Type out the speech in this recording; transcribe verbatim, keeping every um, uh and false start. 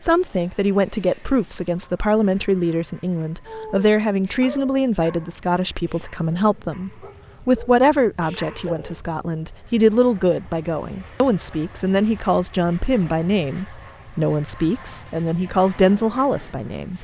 Some think that he went to get proofs against the parliamentary leaders in England of their having treasonably invited the Scottish people to come and help them. With whatever object he went to Scotland, he did little good by going. No one speaks, and then he calls John Pym by name. No one speaks, and then he calls Denzil Hollis by name.